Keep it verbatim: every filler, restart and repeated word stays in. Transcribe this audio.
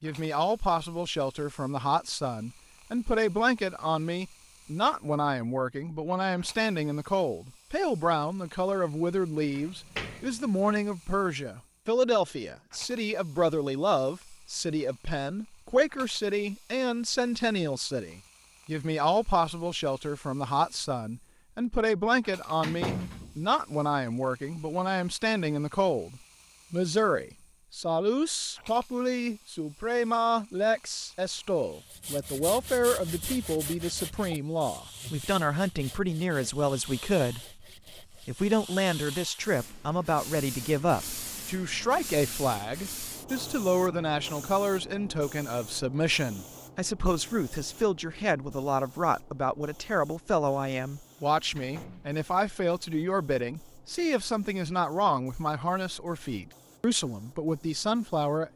Give me all possible shelter from the hot sun, and put a blanket on me, not when I am working, but when I am standing in the cold. Pale brown, the color of withered leaves, is the morning of Persia. Philadelphia, city of brotherly love, city of Penn, Quaker City, and Centennial City. Give me all possible shelter from the hot sun, and put a blanket on me, not when I am working, but when I am standing in the cold. Missouri. Salus populi suprema lex esto. Let the welfare of the people be the supreme law. We've done our hunting pretty near as well as we could. If we don't land her this trip, I'm about ready to give up. To strike a flag is to lower the national colors in token of submission. I suppose Ruth has filled your head with a lot of rot about what a terrible fellow I am. Watch me, and if I fail to do your bidding, see if something is not wrong with my harness or feet. Jerusalem, but with the sunflower